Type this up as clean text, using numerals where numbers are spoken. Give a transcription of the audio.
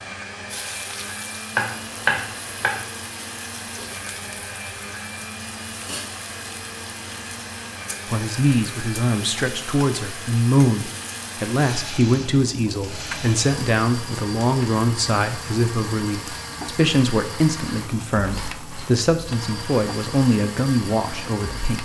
On his knees with his arms stretched towards her, and moaned. At last he went to his easel, and sat down with a long-drawn sigh as if of relief. Suspicions were instantly confirmed. The substance employed was only a gummy wash over the paint.